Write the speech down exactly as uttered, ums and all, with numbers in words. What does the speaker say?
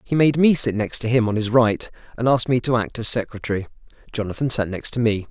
He made me sit next to him on his right and asked me to act as secretary. Jonathan sat next to me.